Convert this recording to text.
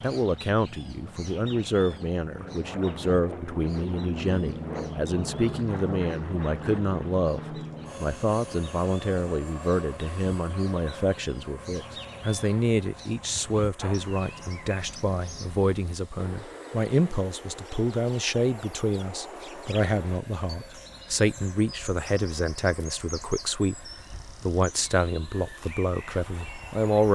That will account to you for the unreserved manner which you observed between me and Eugenie, as in speaking of the man whom I could not love, my thoughts involuntarily reverted to him on whom my affections were fixed. As they neared it, each swerved to his right and dashed by, avoiding his opponent. My impulse was to pull down the shade between us, but I had not the heart. Satan reached for the head of his antagonist with a quick sweep. The white stallion blocked the blow cleverly. I am already